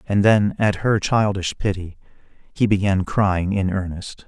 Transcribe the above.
and then, at her childish pity, he began crying in earnest.